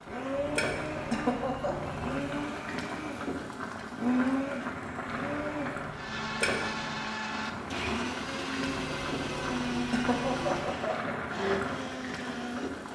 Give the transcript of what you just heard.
(no speech)